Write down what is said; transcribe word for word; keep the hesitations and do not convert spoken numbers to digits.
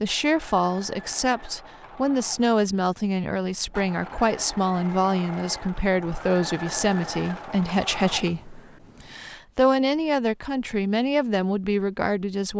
The sheer falls, except when the snow is melting in early spring, are quite small in volume as compared with those of Yosemite and Hetch Hetchy, though in any other country many of them would be regarded as